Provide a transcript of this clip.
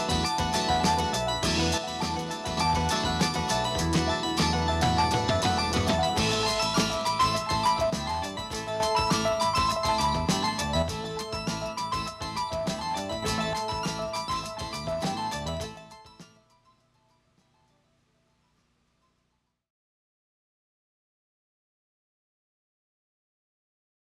(no speech)